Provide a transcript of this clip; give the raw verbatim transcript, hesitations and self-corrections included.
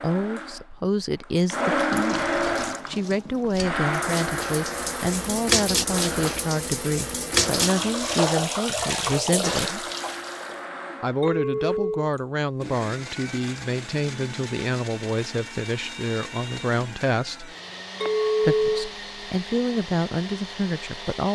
Oh, suppose it is the key. She raked away again frantically and hauled out a quantity of charred debris, but nothing even faintly resembling. I've ordered a double guard around the barn to be maintained until the animal boys have finished their on-the-ground test. And feeling about under the furniture, but all